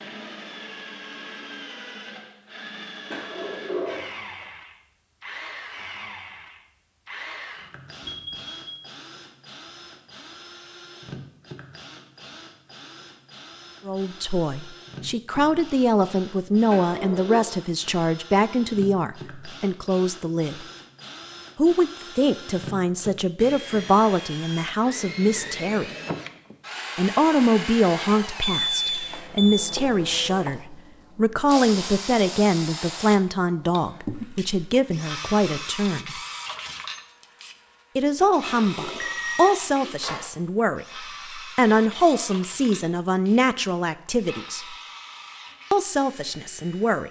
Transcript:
Toy. She crowded the elephant with Noah and the rest of his charge back into the ark and closed the lid. Who would think to find such a bit of frivolity in the house of Miss Terry? An automobile honked past, and Miss Terry shuddered, recalling the pathetic end of the Flanton dog, which had given her quite a turn. It is all humbug, all selfishness and worry, an unwholesome season of unnatural activities. All selfishness and worry,